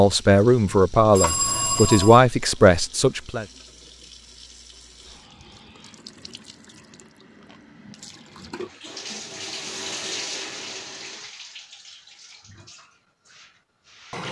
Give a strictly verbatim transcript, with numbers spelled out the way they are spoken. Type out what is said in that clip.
spare room for a parlour, but his wife expressed such pleasure.